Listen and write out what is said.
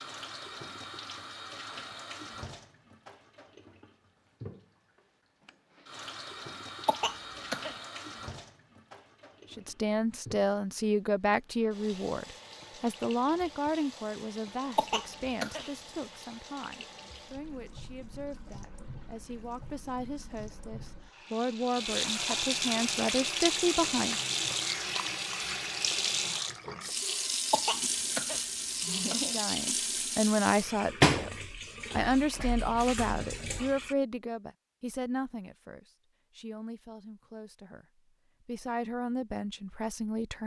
Should stand still and see you go back to your reward. As the lawn at Gardencourt was a vast expanse, this took some time, during which she observed that, as he walked beside his hostess, Lord Warburton kept his hands rather stiffly behind him. Dying, and when I saw it too. I understand all about it. You were afraid to go back. He said nothing at first. She only felt him close to her, beside her on the bench, and pressingly turned.